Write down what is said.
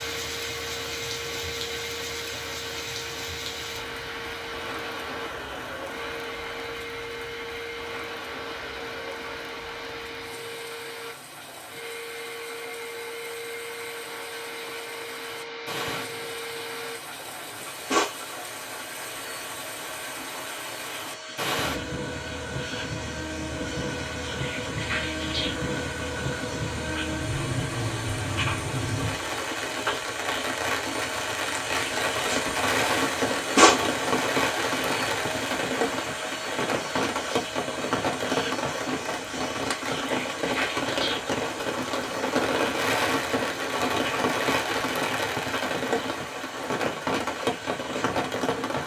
(no speech)